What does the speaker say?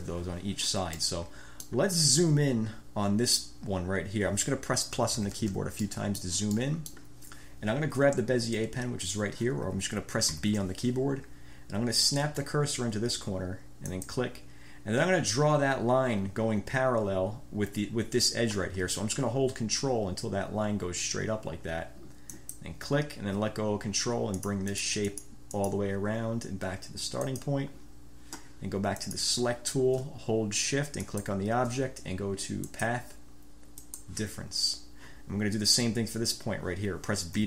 those on each side. So let's zoom in on this one right here. I'm just going to press plus on the keyboard a few times to zoom in. And I'm going to grab the Bezier pen, which is right here, or I'm just going to press B on the keyboard. And I'm going to snap the cursor into this corner and then click. And then I'm going to draw that line going parallel with this edge right here. So I'm just going to hold Control until that line goes straight up like that. And click, and then let go of Control and bring this shape all the way around and back to the starting point. And go back to the Select tool, hold Shift and click on the object and go to Path, Difference. I'm going to do the same thing for this point right here. Press B